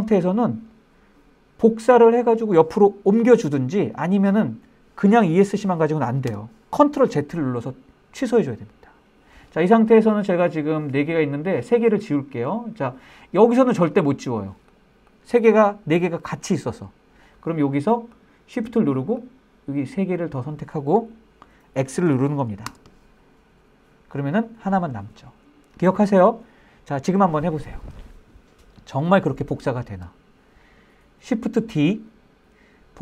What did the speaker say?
상태에서는 복사를 해가지고 옆으로 옮겨주든지 아니면은 그냥 ESC만 가지고는 안 돼요. 컨트롤 Z를 눌러서 취소해줘야 됩니다. 자, 이 상태에서는 제가 지금 4개가 있는데 3개를 지울게요. 자, 여기서는 절대 못 지워요. 4개가 같이 있어서. 그럼 여기서 Shift를 누르고 여기 3개를 더 선택하고 X를 누르는 겁니다. 그러면은 하나만 남죠. 기억하세요. 자, 지금 한번 해보세요. 정말 그렇게 복사가 되나? Shift T